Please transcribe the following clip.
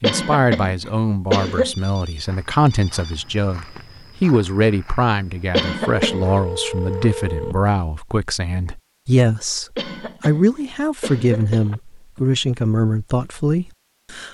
Inspired by his own barbarous melodies and the contents of his jug, he was ready primed to gather fresh laurels from the diffident brow of Quicksand. "Yes, I really have forgiven him," Grushenka murmured thoughtfully.